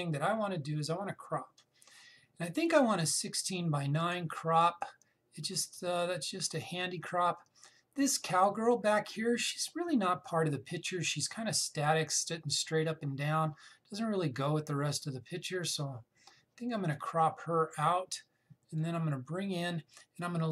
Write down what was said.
thing that I want to do is I want to crop. And I think I want a 16:9 crop. That's just a handy crop. This cowgirl back here, she's really not part of the picture. She's kind of static, sitting straight up and down. Doesn't really go with the rest of the picture, so I think I'm going to crop her out. And then I'm going to bring in, and I'm going to